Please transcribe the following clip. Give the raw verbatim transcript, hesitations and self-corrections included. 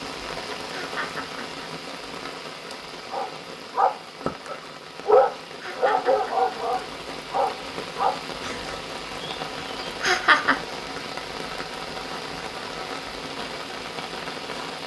(no speech)